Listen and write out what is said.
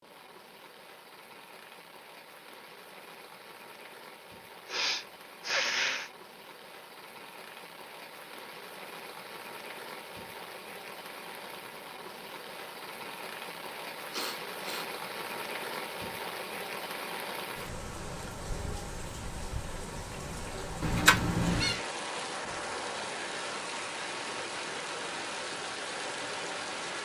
(no speech)